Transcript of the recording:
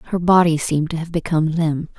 Her body seemed to have become limp.